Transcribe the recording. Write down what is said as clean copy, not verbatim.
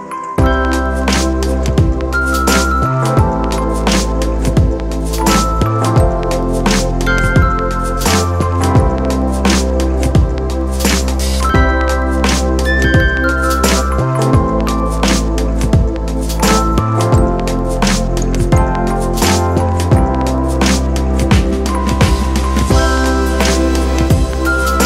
(no speech)